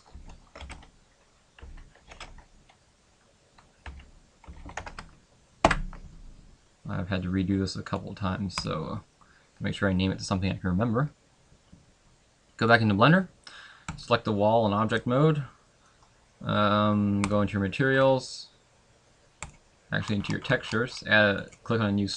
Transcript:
I've had to redo this a couple of times, so make sure I name it to something I can remember. Go back into Blender, select the wall in object mode, go into your materials, actually into your textures, click on Use